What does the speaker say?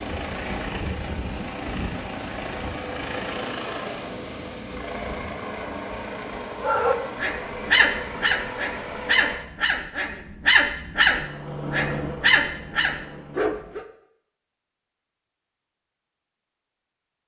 (no speech)